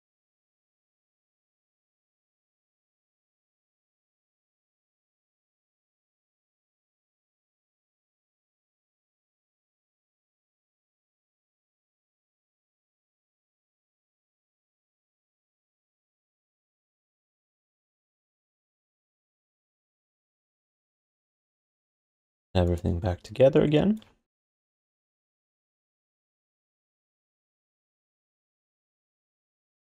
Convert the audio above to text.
Everything back together again.